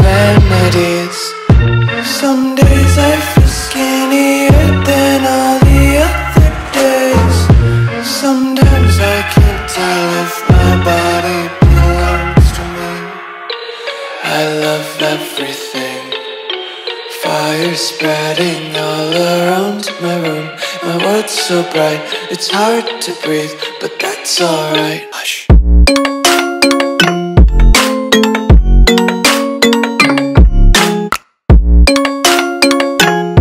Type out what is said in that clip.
remedies. Some days I feel skinnier than all the other days. Sometimes I can't tell if my body belongs to me. I love everything. Fire spreading all around my room. My world's so bright, it's hard to breathe, but that's alright. Hush.